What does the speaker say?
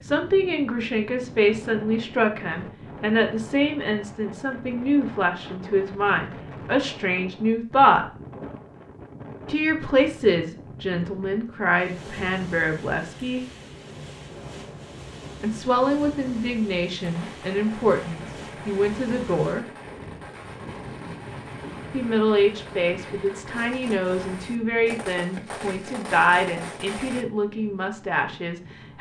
Something in Grushenka's face suddenly struck him, and at the same instant something new flashed into his mind, a strange new thought. "To your places, gentlemen," cried Pan Verbelevsky. And swelling with indignation and importance, he went to the door. The middle-aged face, with its tiny nose and two very thin, pointed, dyed, and impudent-looking mustaches,